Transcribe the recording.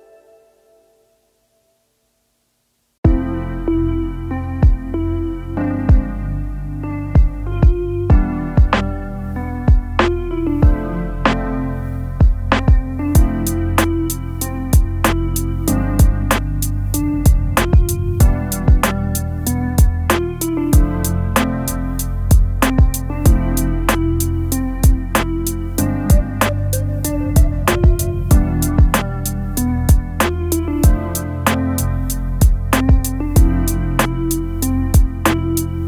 (no speech)